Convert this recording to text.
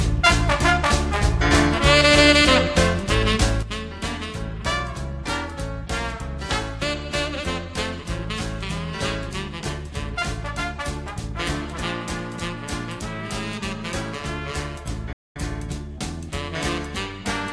(no speech)